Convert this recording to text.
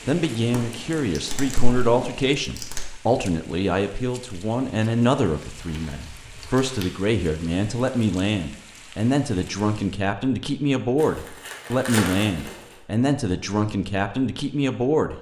Then began a curious three-cornered altercation. Alternately, I appealed to one and another of the three men. First to the gray-haired man to let me land, and then to the drunken captain to keep me aboard. Let me land, and then to the drunken captain to keep me aboard.